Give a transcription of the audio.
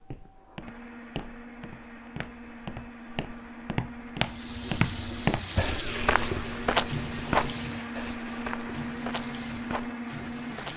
(no speech)